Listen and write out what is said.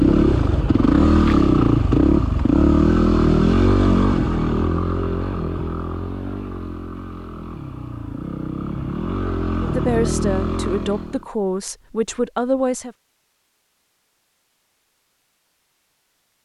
The barrister to adopt the course which would otherwise have